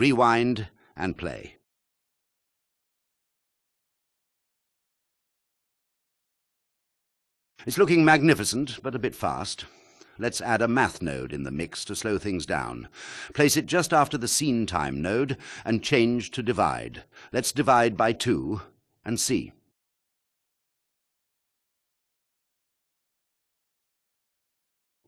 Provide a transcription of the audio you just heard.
Rewind and play. It's looking magnificent, but a bit fast. Let's add a math node in the mix to slow things down. Place it just after the scene time node and change to divide. Let's divide by 2 and see.